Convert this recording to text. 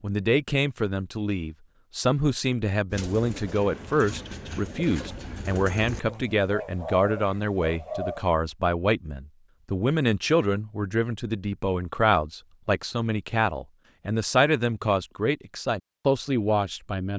When the day came for them to leave, some who seemed to have been willing to go at first refused, and were handcuffed together and guarded on their way to the cars by white men. The women and children were driven to the depot in crowds, like so many cattle, and the sight of them caused great excitement. Closely watched by men